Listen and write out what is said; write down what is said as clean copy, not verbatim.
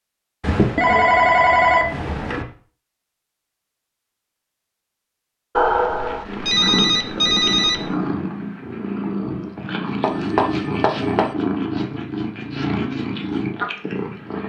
(no speech)